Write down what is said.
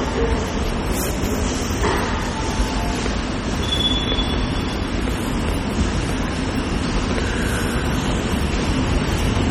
(no speech)